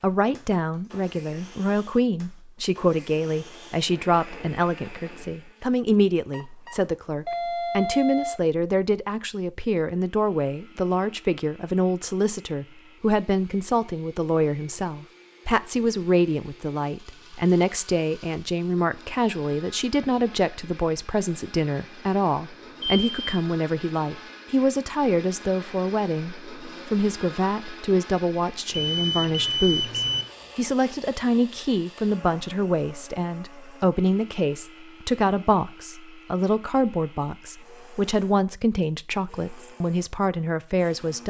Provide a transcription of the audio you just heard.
"A right down, regular royal queen," she quoted gaily, as she dropped an elegant curtsey. "Coming immediately," said the clerk, and 2 minutes later there did actually appear in the doorway the large figure of an old solicitor who had been consulting with the lawyer himself. Patsy was radiant with delight, and the next day Aunt Jane remarked casually that she did not object to the boy's presence at dinner at all, and he could come whenever he liked. He was attired as though for a wedding, from his cravat to his double watch chain and varnished boots. He selected a tiny key from the bunch at her waist and, opening the case, took out a little cardboard box, which had once contained chocolates. When his part in her affairs was